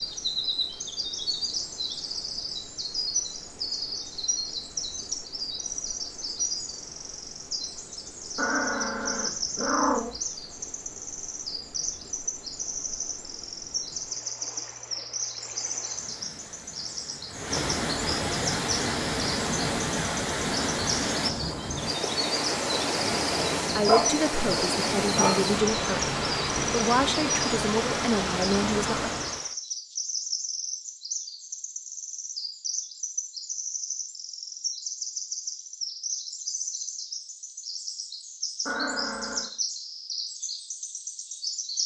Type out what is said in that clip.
I look to the Pope as the head of my religion of earth, but why should I treat as a mortal enemy a man who is not like me?